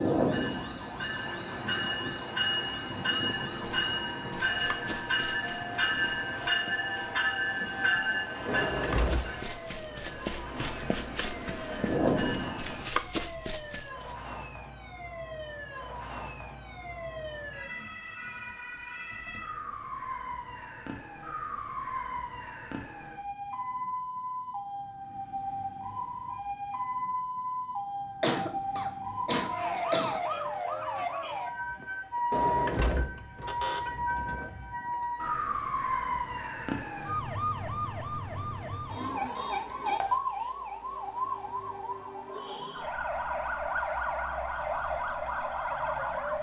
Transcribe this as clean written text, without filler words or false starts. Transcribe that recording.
(no speech)